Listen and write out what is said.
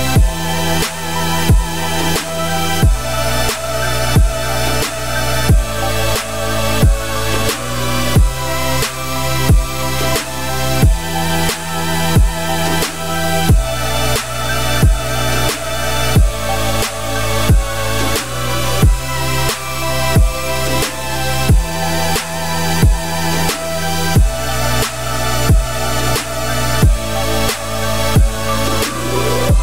(no speech)